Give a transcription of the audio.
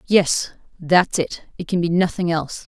Yes, that's it. It can be nothing else.